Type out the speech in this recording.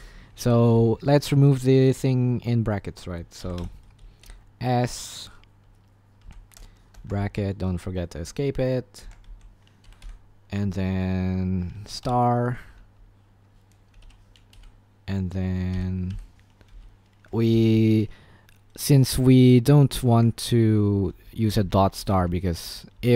So let's remove the thing in brackets, right? So S bracket, don't forget to escape it, and then star, and then since we don't want to use a dot star, because if